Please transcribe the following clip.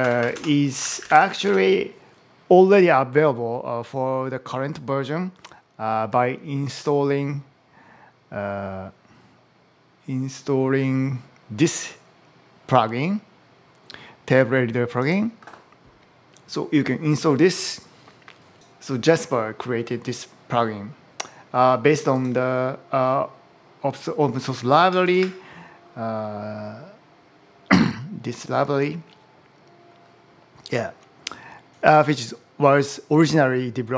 is actually already available for the current version by installing this plugin, Table Editor plugin. So you can install this. So Jasper created this plugin based on the open source library. This library, which was originally developed